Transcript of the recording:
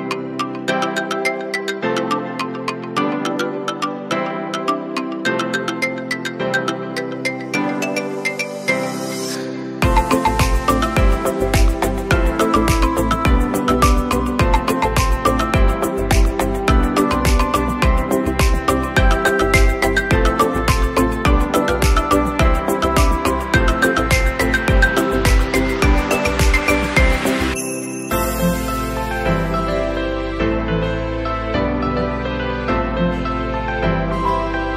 (no speech)